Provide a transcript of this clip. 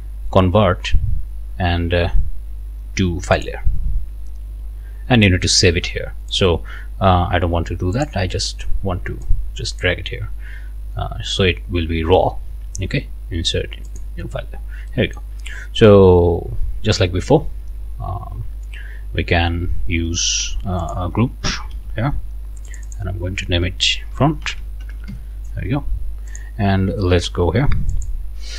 convert and to file layer, and you need to save it here. So I don't want to do that. I just want to just drag it here, so it will be raw. Okay, insert in new file layer. Here we go. So just like before, we can use a group here, and I'm going to name it front. There we go, and let's go here